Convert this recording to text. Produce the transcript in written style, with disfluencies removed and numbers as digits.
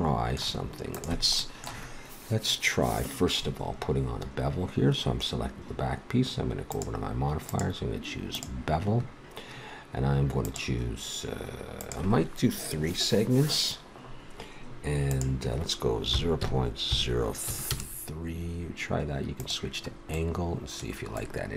try something. Let's try, first of all, putting on a bevel here. So I'm selecting the back piece. I'm going to go over to my modifiers. I'm going to choose bevel. And I'm going to choose, I might do 3 segments. And let's go 0.03. Try that. You can switch to angle and see if you like that